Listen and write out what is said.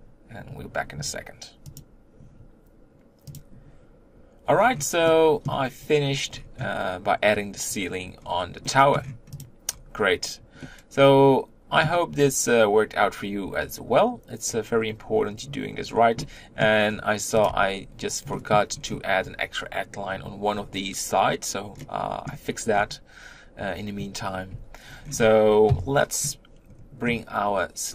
and we'll be back in a second. Alright, so I finished by adding the ceiling on the tower. Great. So I hope this worked out for you as well. It's very important you're doing this right. And I saw I just forgot to add an extra add line on one of these sides, so I fixed that in the meantime. So let's bring our